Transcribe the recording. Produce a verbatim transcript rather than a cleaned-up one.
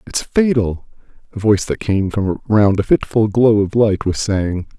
It's fatal, a voice that came from around a fitful glow of light was saying.